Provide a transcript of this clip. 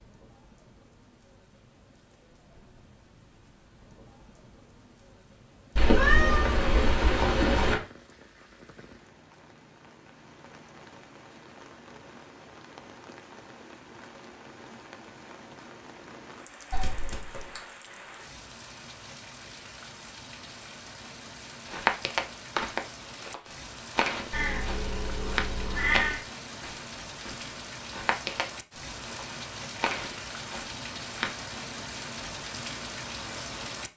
(no speech)